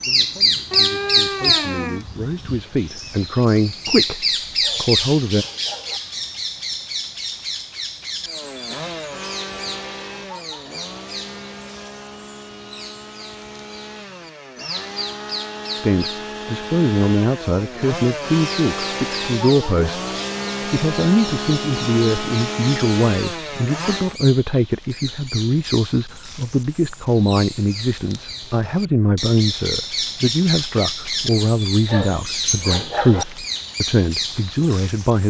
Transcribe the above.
Rose to his feet and crying, "Quick!" caught hold of it. Fence, disclosing on the outside a curtain of thin silk fixed to the doorpost. It has only to sink into the earth in its usual way, and you could not overtake it if you had the resources of the biggest coal mine in existence. I have it in my bones, sir, that you have struck, or rather reasoned out, the great truth. Returned, exhilarated by his